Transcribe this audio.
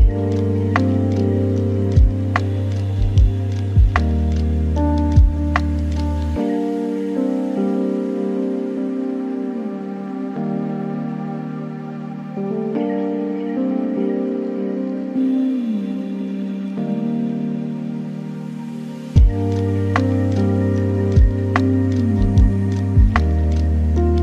(no speech)